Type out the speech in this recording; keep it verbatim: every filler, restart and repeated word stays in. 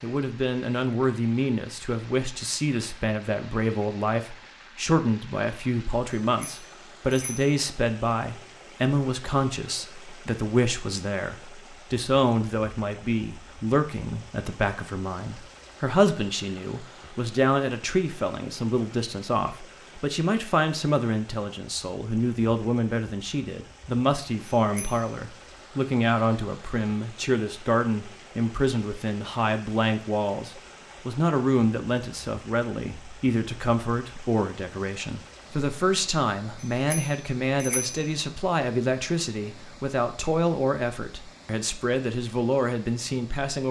It would have been an unworthy meanness to have wished to see the span of that brave old life shortened by a few paltry months, but as the days sped by, Emma was conscious that the wish was there, disowned though it might be, lurking at the back of her mind. Her husband, she knew, was down at a tree felling some little distance off, but she might find some other intelligent soul who knew the old woman better than she did. The musty farm parlor, looking out onto a prim, cheerless garden imprisoned within high blank walls, was not a room that lent itself readily either to comfort or decoration. For the first time, man had command of a steady supply of electricity without toil or effort. It had spread that his volor had been seen passing over